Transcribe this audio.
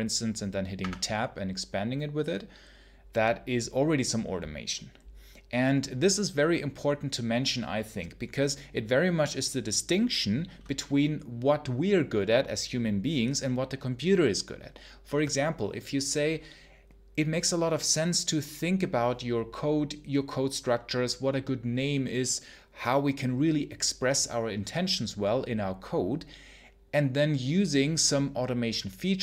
instance, and then hitting tab and expanding it with it. That is already some automation. And this is very important to mention, I think, because it very much is the distinction between what we're good at as human beings and what the computer is good at. For example, if you say, it makes a lot of sense to think about your code structures, what a good name is, how we can really express our intentions well in our code, and then using some automation features